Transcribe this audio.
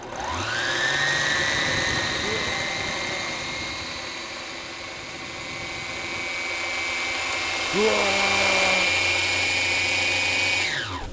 Whoa!